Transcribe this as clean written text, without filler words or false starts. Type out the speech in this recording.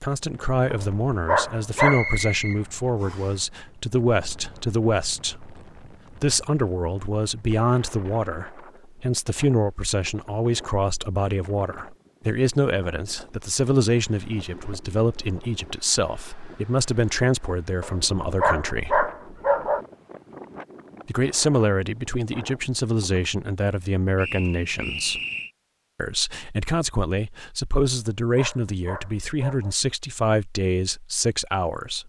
constant cry of the mourners as the funeral procession moved forward was, "To the west, to the west." This underworld was beyond the water, hence the funeral procession always crossed a body of water. There is no evidence that the civilization of Egypt was developed in Egypt itself. It must have been transported there from some other country. The great similarity between the Egyptian civilization and that of the American nations, and consequently supposes the duration of the year to be 365 days, 6 hours.